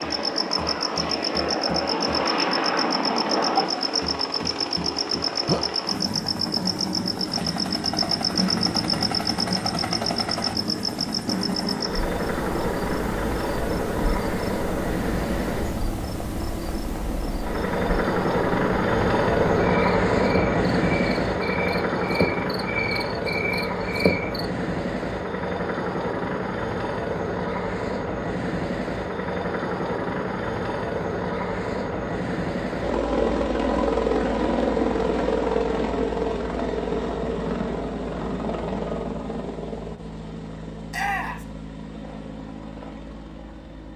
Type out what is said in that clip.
(no speech)